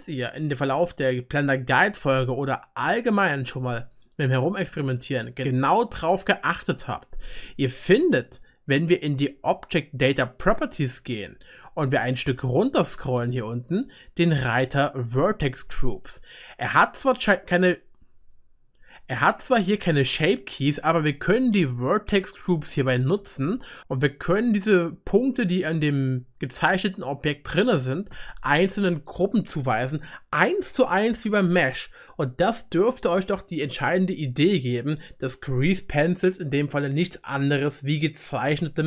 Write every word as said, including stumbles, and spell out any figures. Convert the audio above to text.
ihr in dem Verlauf der Blender Guide Folge oder allgemein schon mal mit dem Herumexperimentieren genau drauf geachtet habt, ihr findet, wenn wir in die Object Data Properties gehen und wir ein Stück runter scrollen hier unten, den Reiter Vertex Groups. Er hat zwar keine Er hat zwar hier keine Shape Keys, aber wir können die Vertex Groups hierbei nutzen und wir können diese Punkte, die an dem gezeichneten Objekt drin sind, einzelnen Gruppen zuweisen, eins zu eins wie beim Mesh. Und das dürfte euch doch die entscheidende Idee geben, dass Grease Pencils in dem Falle nichts anderes wie gezeichnete